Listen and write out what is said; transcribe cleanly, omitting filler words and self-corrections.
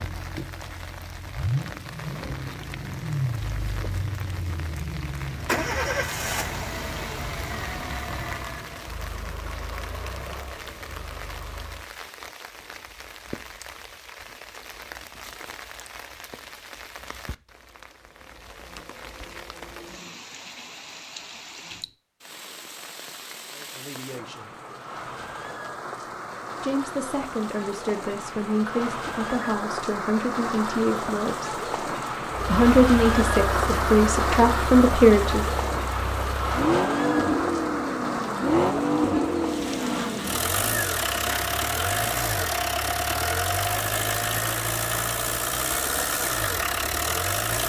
James II understood this when he increased the upper house to 188 wards. 186 if we subtract from the peerages.